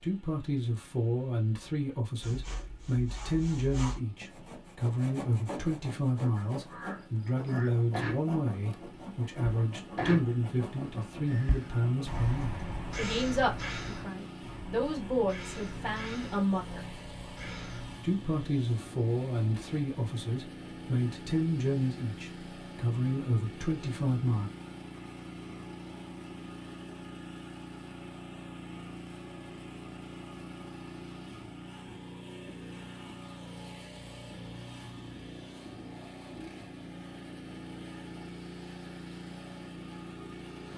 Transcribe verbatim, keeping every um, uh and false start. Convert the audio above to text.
Two parties of four and three officers made ten journeys each, covering over twenty-five miles and dragging loads one way, which averaged two hundred fifty to three hundred pounds per man. "The game's up," he cried. "Those boards have found a mother." Two parties of four and three officers made ten journeys each, covering over twenty-five miles.